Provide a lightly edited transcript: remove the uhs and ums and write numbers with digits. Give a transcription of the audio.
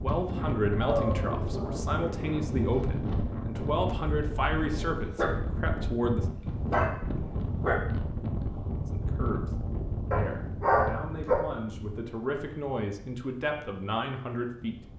1,200 melting troughs were simultaneously opened, and 1,200 fiery serpents crept toward the some curves. There. Down they plunged with a terrific noise into a depth of 900 feet.